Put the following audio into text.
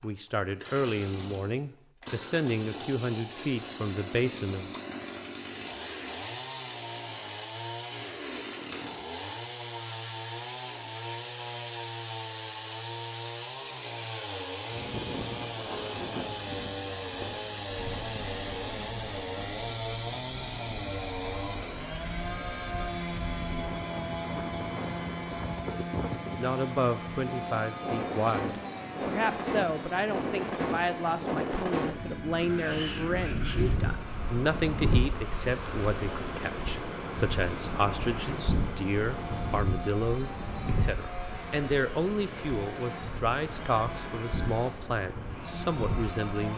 We started early in the morning, descending a few hundred feet from the basin of not above 25 feet wide. Perhaps so, but I don't think that if I had lost my pony, I could have lain there and grinned as you've done. Nothing to eat except what they could catch, such as ostriches, deer, armadillos, etc. And their only fuel was the dry stalks of a small plant somewhat resembling